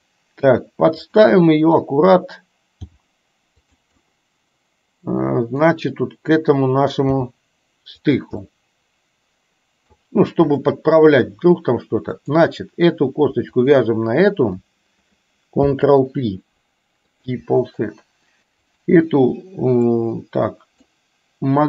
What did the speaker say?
Так, подставим ее аккурат. Значит, вот к этому нашему стыку. Ну, чтобы подправлять вдруг там что-то. Значит, эту косточку вяжем на эту. Ctrl-P. И полсет. Эту, так,